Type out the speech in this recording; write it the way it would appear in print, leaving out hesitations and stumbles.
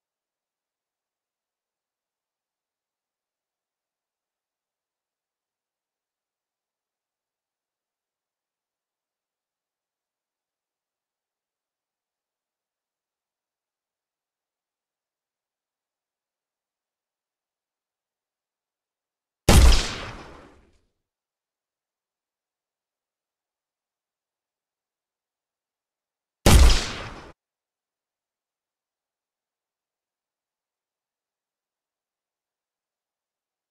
(no speech)